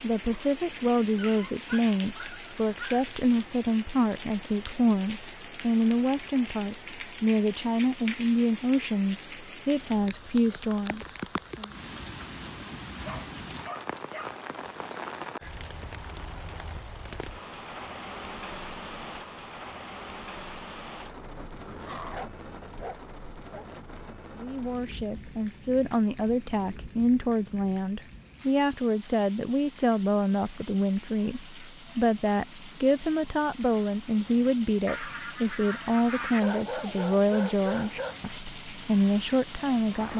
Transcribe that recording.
The Pacific well deserves its name, for except in the southern part at Cape Horn, and in the western parts, near the China and Indian Oceans, it has few storms. We warshipped and stood on the other tack in towards land. He afterwards said that we sailed well enough with the wind free, but that give him a taut bowline and he would beat us, if we had all the canvas of the Royal George, and in a short time I got my